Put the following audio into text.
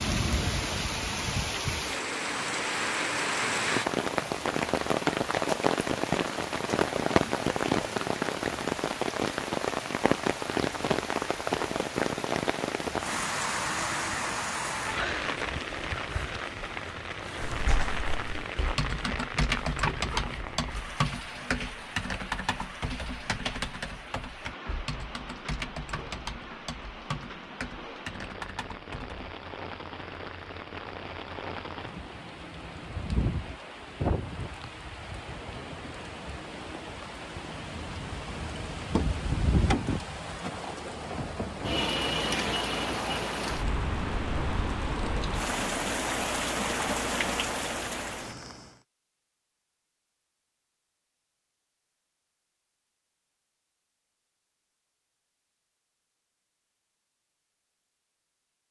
(no speech)